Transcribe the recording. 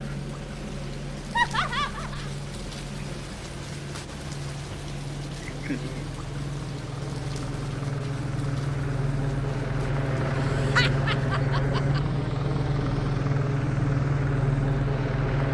(no speech)